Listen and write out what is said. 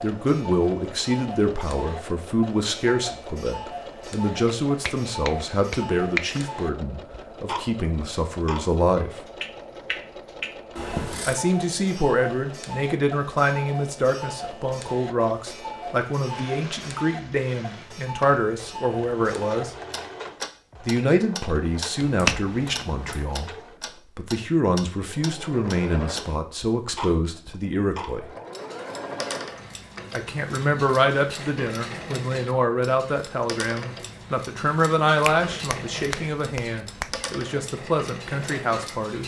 Their goodwill exceeded their power, for food was scarce in Quebec, and the Jesuits themselves had to bear the chief burden of keeping the sufferers alive. I seemed to see poor Edward, naked and reclining amidst darkness upon cold rocks, like one of the ancient Greek Daemon in Tartarus, or wherever it was. The united parties soon after reached Montreal, but the Hurons refused to remain in a spot so exposed to the Iroquois. I can't remember right up to the dinner when Leonora read out that telegram. Not the tremor of an eyelash, not the shaking of a hand. It was just a pleasant country house party.